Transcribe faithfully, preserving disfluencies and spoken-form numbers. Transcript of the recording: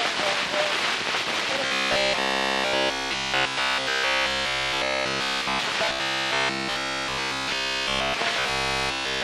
(no speech)